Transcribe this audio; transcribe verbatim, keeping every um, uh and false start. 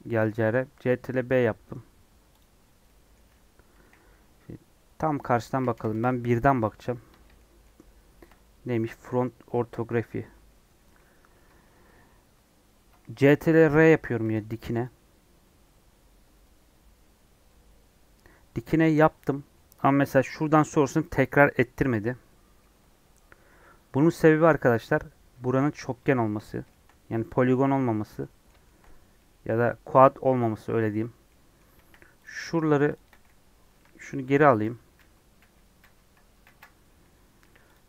geleceğe Ctrl B yaptım. Tam karşıdan bakalım. Ben birden bakacağım. Neymiş? Front ortografi. Ctrl R yapıyorum ya dikine. Dikine yaptım. Ama mesela şuradan sonrasını tekrar ettirmedi. Bunun sebebi arkadaşlar buranın çokgen olması. Yani poligon olmaması. Ya da quad olmaması, öyle diyeyim. Şuraları, şunu geri alayım.